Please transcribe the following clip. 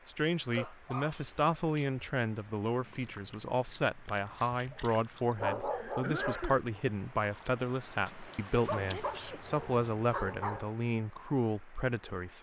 Strangely, the Mephistophelian trend of the lower features was offset by a high, broad forehead, though this was partly hidden by a featherless hat. He built man, supple as a leopard and with a lean, cruel, predatory face.